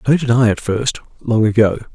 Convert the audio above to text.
So did I at first, long ago.